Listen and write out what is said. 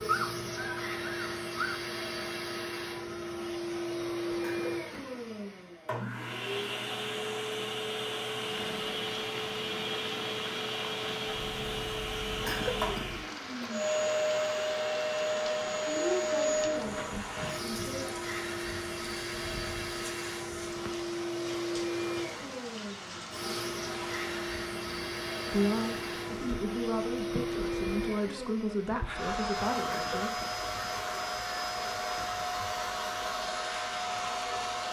Yeah, it'd be rather ridiculous for them to load squinkles with that stuff as a body actually.